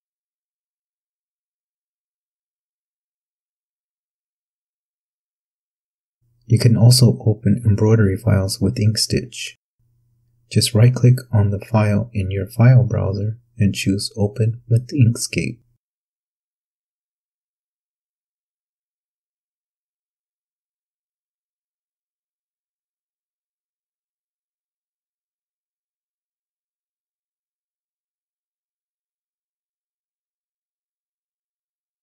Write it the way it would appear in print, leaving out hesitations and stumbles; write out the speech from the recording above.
You can also open embroidery files with Inkstitch. Just right-click on the file in your file browser and choose Open with Inkscape.